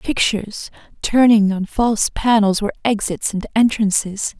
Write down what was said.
Pictures turning on false panels were exits and entrances.